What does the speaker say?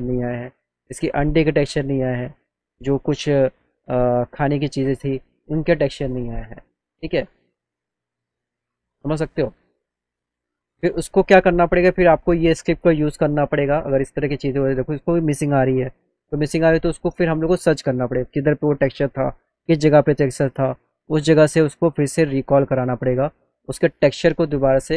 नहीं आया है, इसके अंडे का टेक्सचर नहीं आया है, जो कुछ खाने की चीज़ें थी उनका टेक्सचर नहीं आया है। ठीक है, समझ सकते हो। फिर उसको क्या करना पड़ेगा, फिर आपको ये स्क्रिप्ट को यूज़ करना पड़ेगा। अगर इस तरह की चीज़ें हो रही, देखो इसको मिसिंग आ रही है, तो मिसिंग आ रही है तो उसको फिर हम लोग को सर्च करना पड़ेगा किधर पे वो टेक्सचर था, किस जगह पे टेक्सचर था, उस जगह से उसको फिर से रिकॉल कराना पड़ेगा, उसके टेक्सचर को दोबारा से